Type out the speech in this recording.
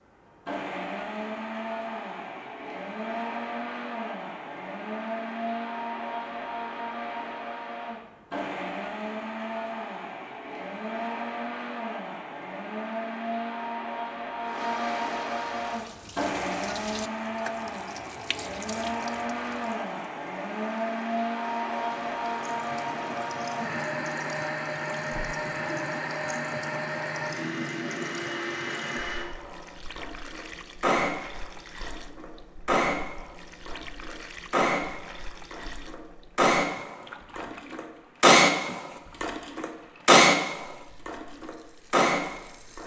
(no speech)